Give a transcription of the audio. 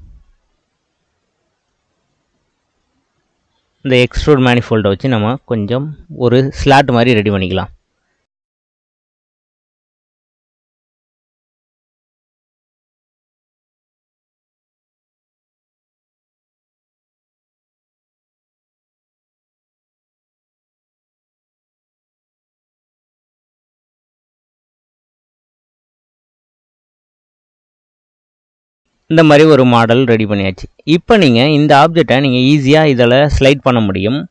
இந்த எக்ஸ்ட்ரூட் மேனிஃபோல்டை வச்சு நம்ம கொஞ்சம் ஒரு ஸ்லாட் மாதிரி ரெடி பண்ணிக்கலாம். இந்த மாதிரி ஒரு மாடல் ரெடி பண்ணியாச்சு. இப்போ நீங்கள் இந்த ஆப்ஜெக்டை நீங்கள் ஈஸியாக இதில் ஸ்லைட் பண்ண முடியும்.